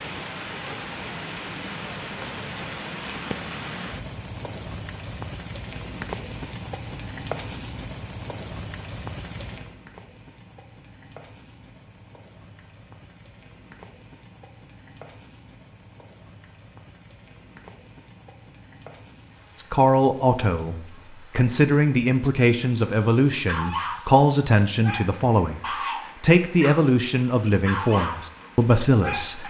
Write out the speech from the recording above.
Carl Otto, considering the implications of evolution, calls attention to the following. Take the evolution of living forms. Bacillus